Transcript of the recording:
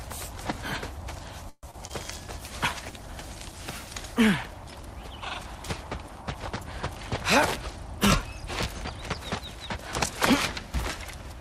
(no speech)